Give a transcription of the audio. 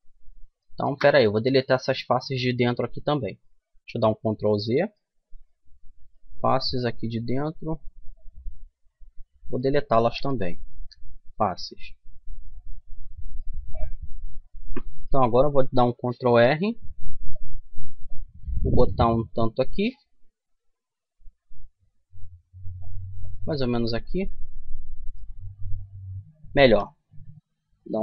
Então, pera aí, eu vou deletar essas faces de dentro aqui também. Deixa eu dar um Ctrl Z. Faces aqui de dentro. Vou deletá-las também. Faces. Então agora eu vou dar um Ctrl R. Vou botar um tanto aqui. Mais ou menos aqui. Melhor.